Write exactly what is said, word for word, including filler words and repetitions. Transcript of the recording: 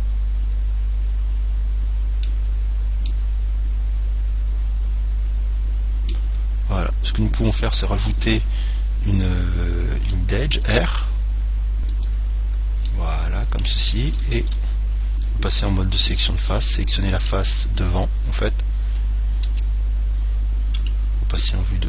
Voilà, ce que nous pouvons faire, c'est rajouter une euh, ligne d'edge R, voilà, comme ceci, et passer en mode de sélection de face, sélectionner la face devant, en fait, passer en vue de